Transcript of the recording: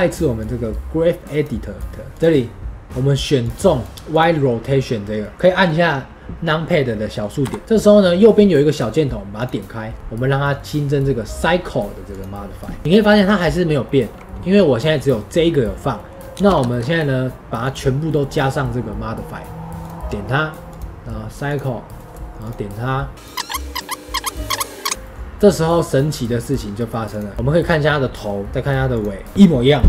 再次我们这个 Graph Editor 这里，我们选中 Y Rotation 这个，可以按一下 Numpad 的小数点。这时候呢，右边有一个小箭头，我们把它点开，我们让它新增这个 Cycle 的这个 Modify。你可以发现它还是没有变，因为我现在只有这一个有放。那我们现在呢，把它全部都加上这个 Modify， 点它，然后 Cycle， 然后点它。 这时候神奇的事情就发生了，我们可以看一下它的头，再看一下它的尾，一模一样。